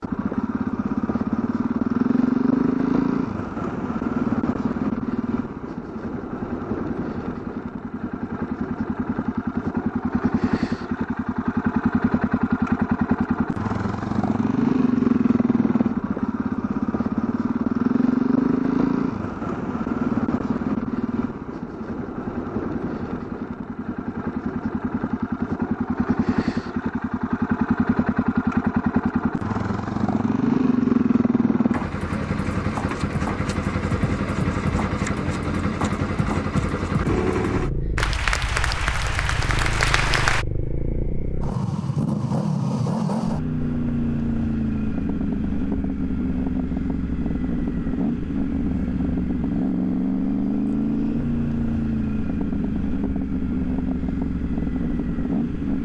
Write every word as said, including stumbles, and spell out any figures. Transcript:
(no speech)